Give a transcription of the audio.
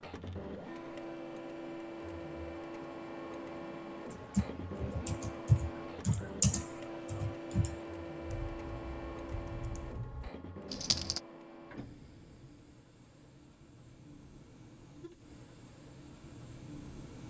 (no speech)